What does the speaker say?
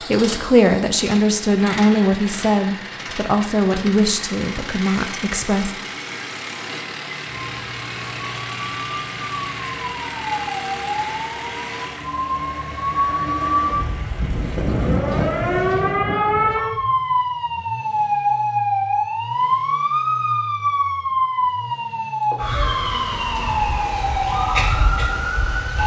It was clear that she understood not only what he said, but also what he wished to, but could not, express.